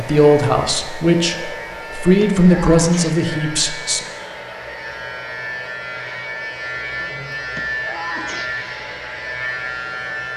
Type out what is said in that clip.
The old house, which, freed from the presence of the heaps,